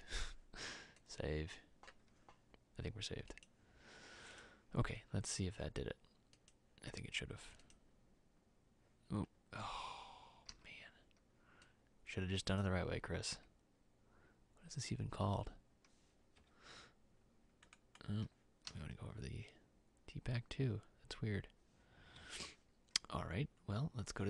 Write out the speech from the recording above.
Save. I think we're saved. Okay, let's see if that did it. I think it should have. Ooh. Oh, man. Should have just done it the right way, Chris. What is this even called? Oh, we want to go over the TPAC 2. That's weird. Alright, well, let's go to